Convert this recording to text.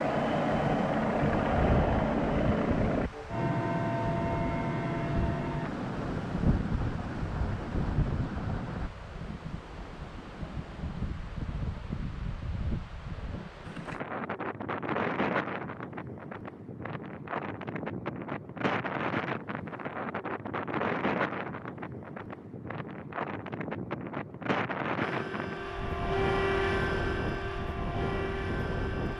(no speech)